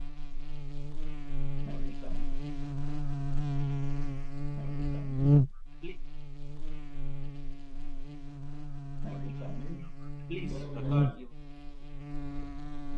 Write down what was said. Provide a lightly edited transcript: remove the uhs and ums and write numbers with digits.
Please record.